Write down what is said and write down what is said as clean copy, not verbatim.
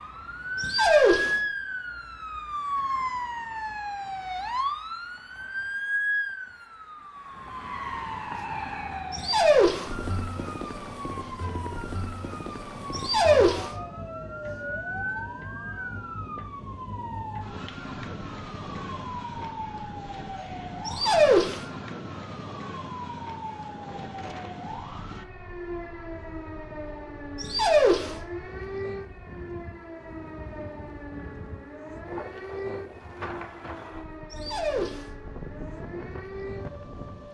(no speech)